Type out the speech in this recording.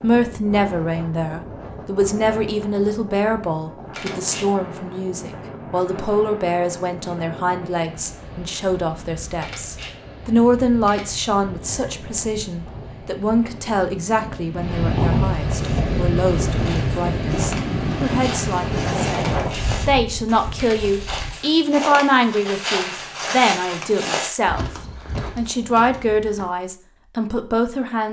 Mirth never reigned there. There was never even a little bear ball with the storm for music, while the polar bears went on their hind legs and showed off their steps. The northern lights shone with such precision that one could tell exactly when they were at their highest, or lowest degree of brightness. Her head slightly and said, "They shall not kill you, even if I'm angry with you. Then I will do it myself." And she dried Gerda's eyes and put both her hands